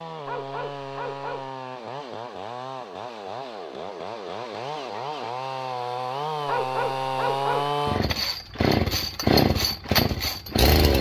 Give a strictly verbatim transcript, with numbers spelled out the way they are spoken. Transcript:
(no speech)